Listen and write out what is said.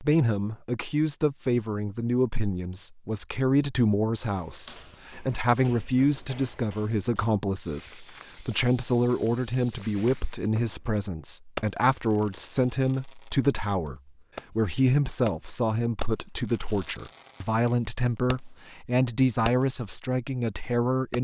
Bainham, accused of favoring the new opinions, was carried to More's house, and having refused to discover his accomplices, the Chancellor ordered him to be whipped in his presence, and afterwards sent him to the Tower, where he himself saw him put to the torture. Violent temper, and desirous of striking a terror